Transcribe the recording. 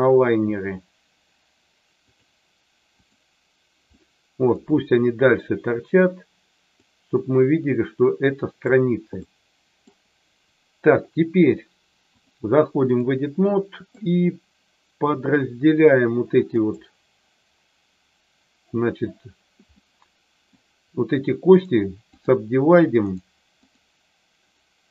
на лайнеры. Вот, пусть они дальше торчат, чтобы мы видели, что это страницы. Так, теперь заходим в Edit Mode и подразделяем вот эти вот, значит, вот эти кости, сабдивайдим